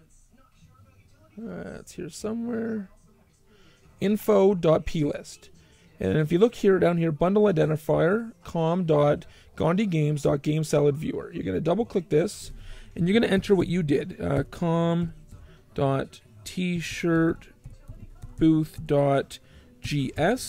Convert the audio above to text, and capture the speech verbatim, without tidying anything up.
Uh, it's here somewhere. Info.plist. And if you look here, down here, bundle identifier, com.gondigames.gamesaladviewer. You're going to double click this, and you're going to enter what you did. Uh, com.t-shirt booth.gs.